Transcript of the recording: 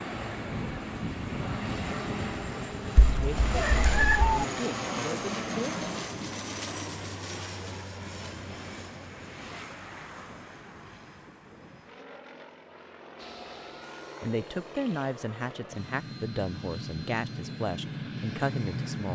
And they took their knives and hatchets and hacked the dun horse and gashed his flesh and cut him into small